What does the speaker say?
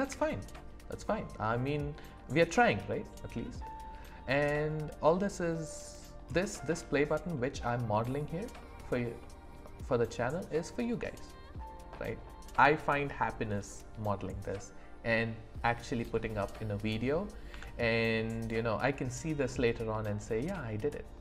That's fine. That's fine. I mean, we are trying, right? At least. And all this is this play button which I'm modeling here for you, for the channel, is for you guys, right? I find happiness modeling this and actually putting up in a video, and you know, I can see this later on and say, yeah, I did it.